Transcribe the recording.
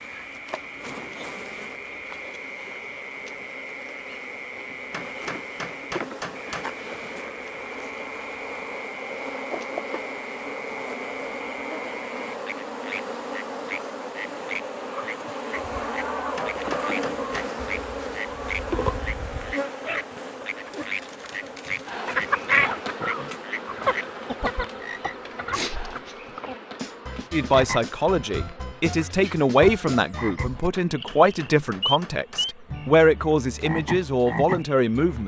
By psychology, it is taken away from that group and put into quite a different context, where it causes images or voluntary movements